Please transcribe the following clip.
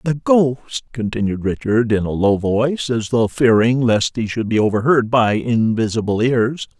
"The ghost," continued Richard in a low voice, as though fearing lest he should be overheard by invisible ears,